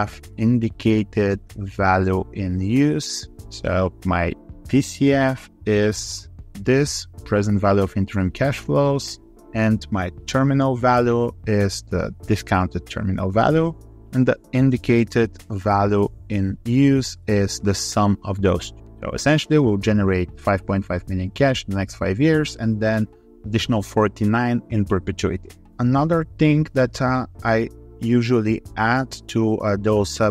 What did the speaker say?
indicated value in use. So my DCF is this present value of interim cash flows, and my terminal value is the discounted terminal value, and the indicated value in use is the sum of those. So essentially we'll generate 5.5 million cash in the next 5 years, and then additional 49 in perpetuity. Another thing that I usually add to those